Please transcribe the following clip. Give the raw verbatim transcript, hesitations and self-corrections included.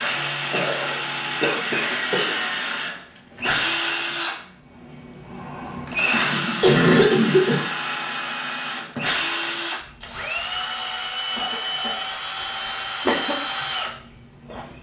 (no speech)